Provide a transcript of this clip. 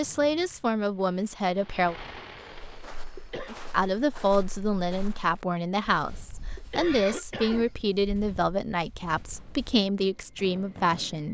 This latest form of women's head apparel out of the folds of the linen cap worn in the house, and this, being repeated in the velvet nightcaps, became the extreme of fashion.